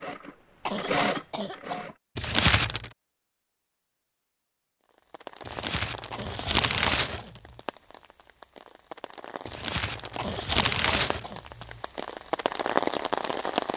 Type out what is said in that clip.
(no speech)